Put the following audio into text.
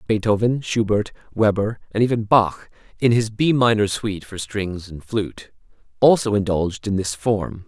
Beethoven, Schubert, Weber, and even Bach in his B minor suite for strings and flute also indulged in this form.